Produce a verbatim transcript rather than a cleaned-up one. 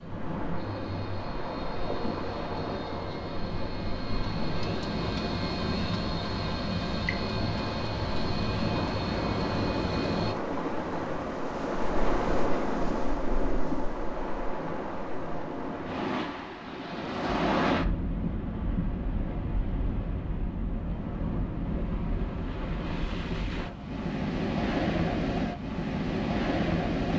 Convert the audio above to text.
(no speech)